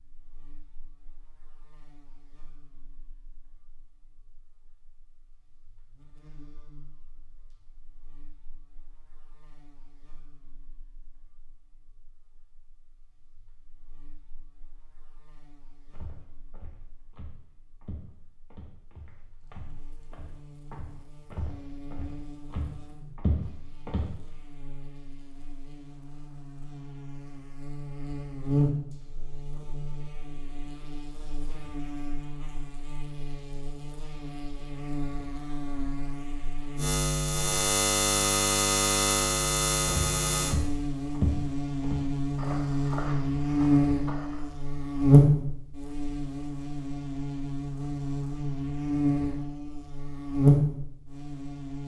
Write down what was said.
(no speech)